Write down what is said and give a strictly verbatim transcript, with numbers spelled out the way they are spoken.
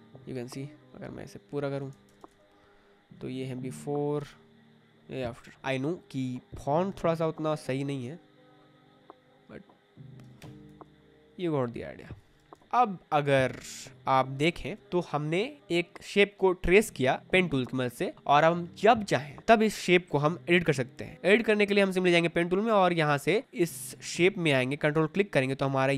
You can see. अगर मैं इसे पूरा करूँ तो ये है बिफोर ये आफ्टर। आई नो कि फॉन्ट थोड़ा सा उतना सही नहीं है, but you got the idea. अब अगर आप देखें तो हमने एक शेप को ट्रेस किया पेन टूल की मदद से, और अब हम जब चाहें तब इस शेप को हम एडिट कर सकते हैं। एडिट करने के लिए हम सिंपली जाएंगे पेन टूल में और यहाँ से इस शेप में आएंगे, कंट्रोल क्लिक करेंगे तो हमारा